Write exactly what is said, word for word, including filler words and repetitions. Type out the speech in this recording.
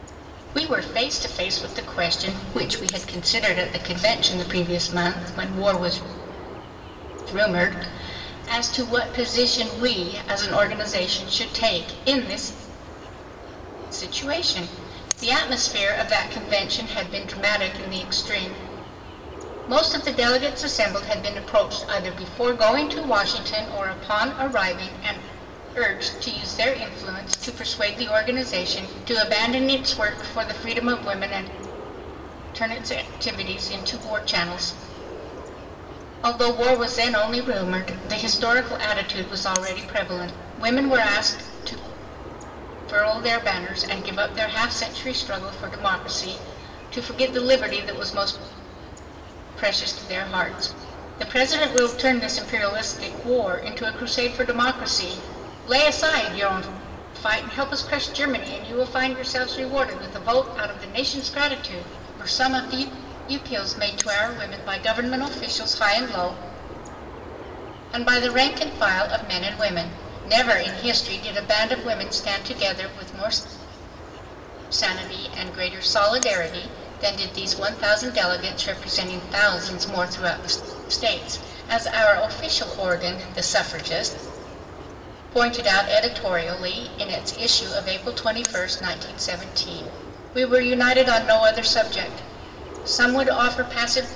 We were face to face with the question, which we had considered at the convention the previous month when war was rumored, as to what position we as an organization should take in this situation. The atmosphere of that convention had been dramatic in the extreme. Most of the delegates assembled had been approached either before going to Washington or upon arriving and urged to use their influence to persuade the organization to abandon its work for the freedom of women and turn its activities into war channels. Although war was then only rumored, the historical attitude was already prevalent. Women were asked to furl their banners and give up their half-century struggle for democracy, to forget the liberty that was most precious to their hearts. The President will turn this imperialistic war into a crusade for democracy. Lay aside your own fight and help us crush Germany, and you will find yourselves rewarded with a vote out of the nation's gratitude. For some of the appeals made to our women by government officials high and low, and by the rank and file of men and women. Never in history did a band of women stand together with more sanity and greater solidarity than did these one thousand delegates representing thousands more throughout the states. As our official organ, The Suffragist, pointed out editorially in its issue of April twenty-first, nineteen seventeen, we were united on no other subject. Some would offer passive